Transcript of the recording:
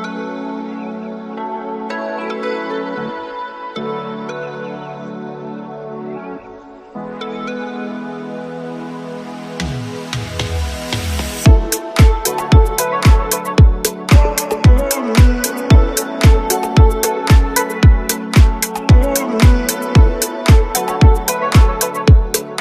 (no speech)